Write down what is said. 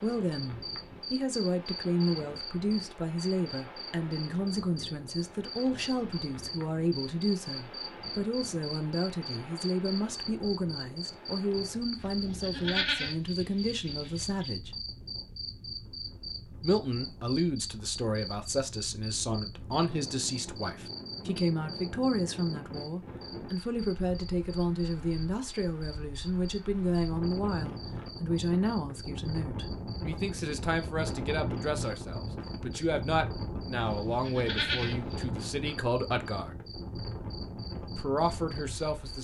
Well then, he has a right to claim the wealth produced by his labour, and in consequences that all shall produce who are able to do so. But also, undoubtedly, his labour must be organised, or he will soon find himself relapsing into the condition of the savage. Milton alludes to the story of Alcestis in his sonnet on his deceased wife. She came out victorious from that war, and fully prepared to take advantage of the Industrial Revolution which had been going on the while, and which I now ask you to note. Methinks it is time for us to get up and dress ourselves, but you have not now a long way before you to the city called Utgard. Proffered herself as the